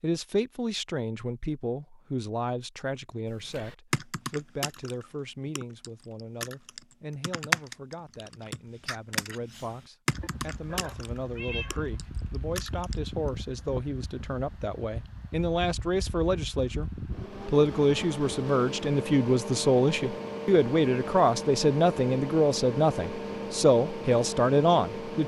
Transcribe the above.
It is fatefully strange when people, whose lives tragically intersect, look back to their first meetings with one another, and Hale never forgot that night in the cabin of the Red Fox. At the mouth of another little creek, the boy stopped his horse as though he was to turn up that way. In the last race for legislature, political issues were submerged, and the feud was the sole issue. You had waded across, they said nothing, and the girl said nothing. So, Hale started on. The